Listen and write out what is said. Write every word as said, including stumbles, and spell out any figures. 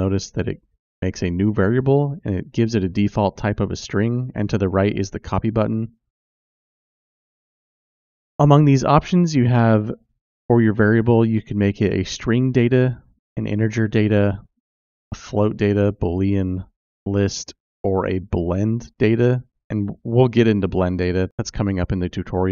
Notice that it makes a new variable and it gives it a default type of a string, and to the right is the copy button. Among these options you have for your variable, you can make it a string data, an integer data, a float data, Boolean, list, or a blend data. And we'll get into blend data. That's coming up in the tutorial.